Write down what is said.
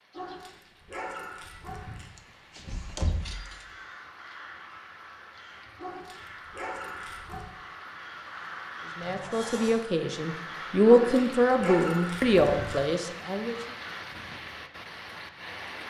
Natural to the occasion, you will confer a boon for the old place, and